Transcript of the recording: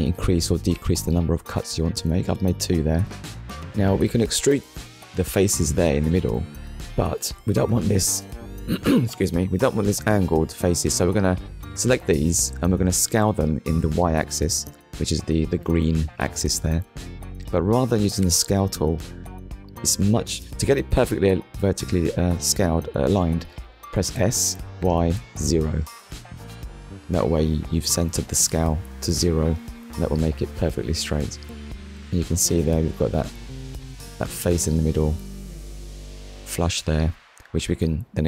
increase or decrease the number of cuts you want to make. I've made 2 there. Now we can extrude the faces there in the middle, but we don't want this excuse me, we don't want this angled faces, so we're going to select these and we're going to scale them in the y-axis, which is the green axis there. But rather than using the scale tool, to get it perfectly vertically scaled, aligned, press S, Y, 0. That way you've centered the scale to 0, and that will make it perfectly straight. And you can see there we've got that face in the middle, flush there, which we can then